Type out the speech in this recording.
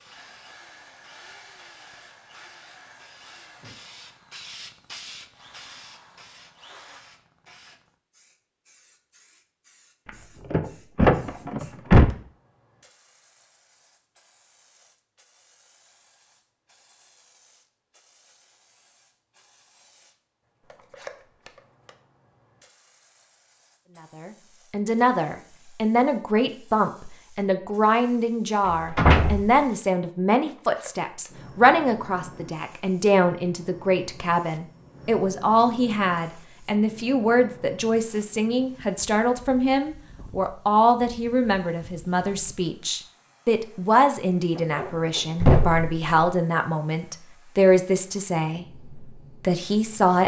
Another, and another, and then a great bump, and a grinding jar, and then the sound of many footsteps running across the deck and down into the great cabin. It was all he had, and the few words that Joyce's singing had startled from him were all that he remembered of his mother's speech. It was indeed an apparition that Barnaby held in that moment. There is this to say, that he saw